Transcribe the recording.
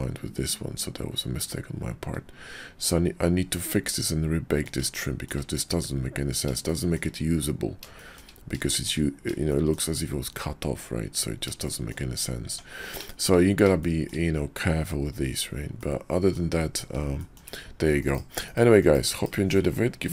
with this one, so that was a mistake on my part. So I need to fix this and rebake this trim, because this doesn't make any sense, doesn't make it usable, because it's, you know, it looks as if it was cut off, right? So it just doesn't make any sense. So you gotta be, you know, careful with these, right? But other than that, there you go. Anyway guys, hope you enjoyed the vid.